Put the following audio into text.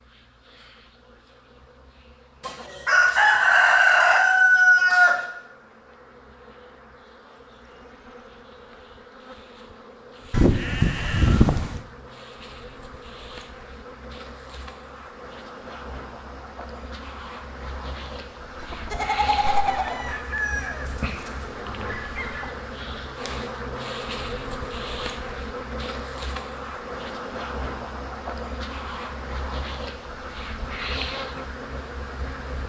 (no speech)